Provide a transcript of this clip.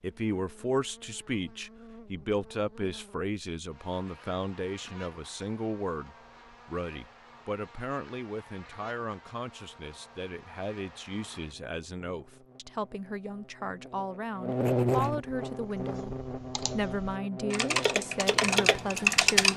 If he were forced to speech, he built up his phrases upon the foundation of a single word, ruddy, but apparently with entire unconsciousness that it had its uses as an oath. Helping her young charge all round, followed her to the window. "Never mind, dear," she said in her pleasant, cheery